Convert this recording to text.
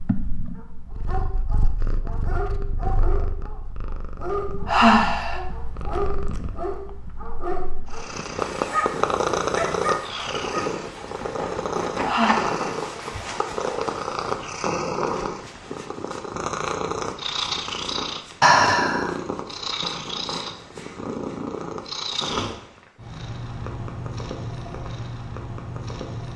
(no speech)